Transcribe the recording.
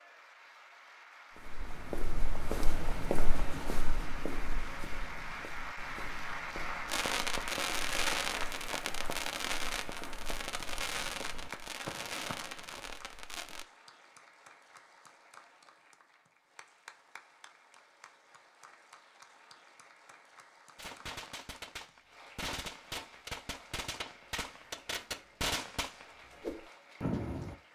(no speech)